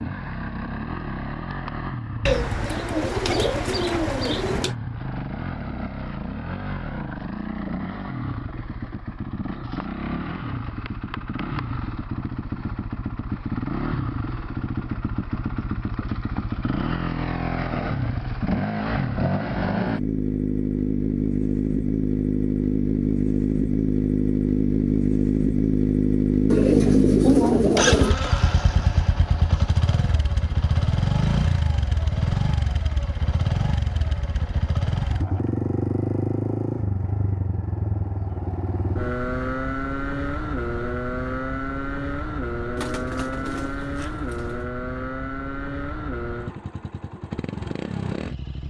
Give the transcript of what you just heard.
(no speech)